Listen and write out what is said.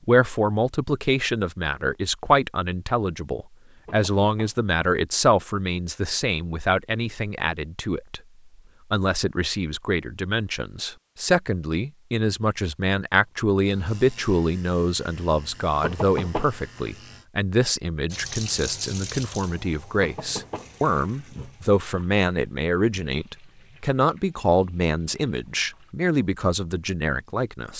Wherefore multiplication of matter is quite unintelligible, as long as the matter itself remains the same without anything added to it, unless it receives greater dimensions. Secondly, inasmuch as man actually and habitually knows and loves God, though imperfectly, and this image consists in the conformity of grace. Worm, though from man it may originate, cannot be called man's image, merely because of the generic likeness.